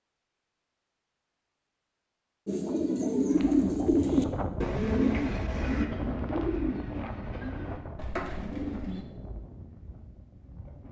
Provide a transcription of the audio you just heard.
(no speech)